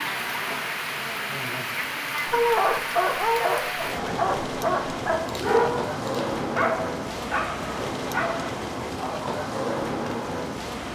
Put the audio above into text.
(no speech)